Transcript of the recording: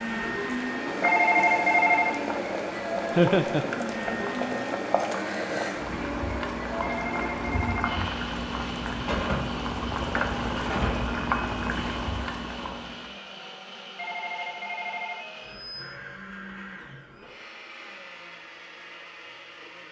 (no speech)